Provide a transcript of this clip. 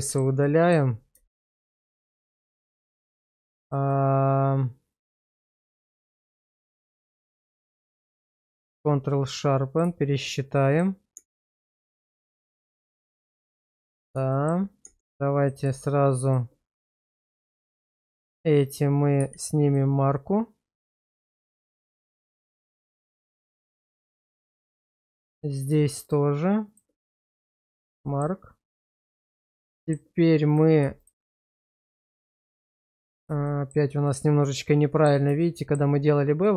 Удаляем. Ctrl-Sharpen, пересчитаем. Да. Давайте сразу эти мы снимем марку. Здесь тоже марк. Теперь мы опять у нас немножечко неправильно, видите, когда мы делали B,